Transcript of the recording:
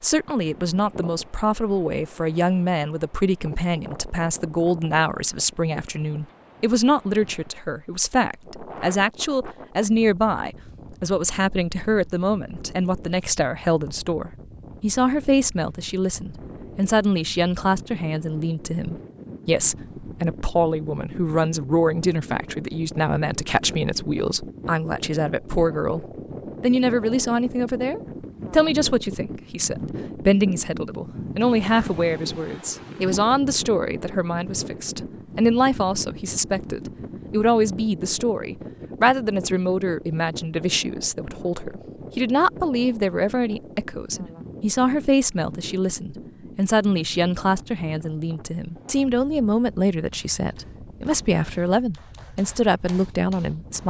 Certainly it was not the most profitable way for a young man with a pretty companion to pass the golden hours of a spring afternoon. It was not literature to her, it was fact, as actual, as near by, as what was happening to her at the moment, and what the next hour held in store. He saw her face melt as she listened, and suddenly she unclasped her hands and leaned to him. "Yes, an appalling woman who runs a roaring dinner factory that used now and then to catch me in its wheels. I'm glad she's out of it, poor girl." "Then you never really saw anything over there?" "Tell me just what you think," he said, bending his head a little, and only half aware of his words. It was on the story that her mind was fixed, and in life also, he suspected, it would always be the story, rather than its remoter imaginative issues that would hold her. He did not believe there were ever any echoes in it. He saw her face melt as she listened, and suddenly she unclasped her hands and leaned to him. It seemed only a moment later that she said, "It must be after 11, and stood up and looked down on him, smiling.